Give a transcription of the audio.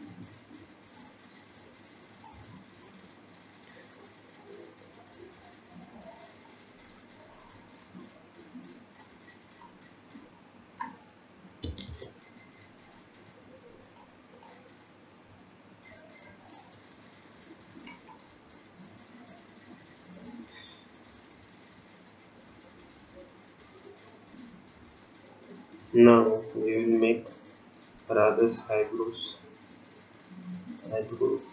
Now we will make Radha's eyebrows.